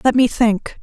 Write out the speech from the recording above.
Let me think.